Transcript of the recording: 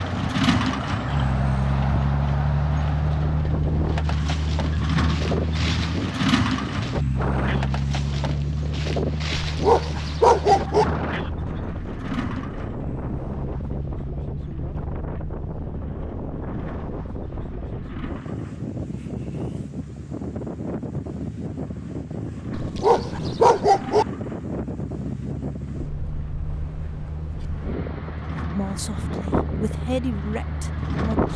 More softly, with head erect, more